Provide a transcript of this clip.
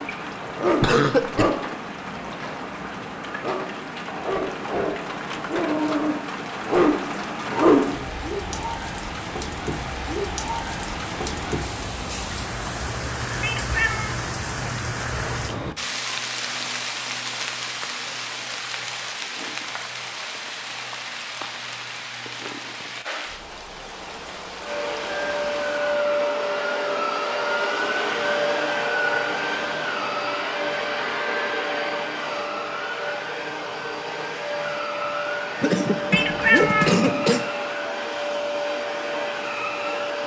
(no speech)